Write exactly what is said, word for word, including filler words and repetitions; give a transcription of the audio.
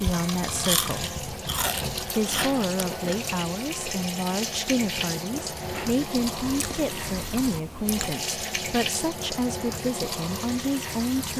beyond that circle. His horror of late hours and large dinner parties made him unfit for any acquaintance but such as would visit him on his own terms.